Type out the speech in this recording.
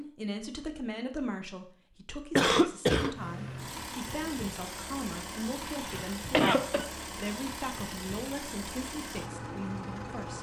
In answer to the command of the marshal, he took his place a second time. He found himself calmer and more collected than before, with every faculty no less intensely fixed than the first.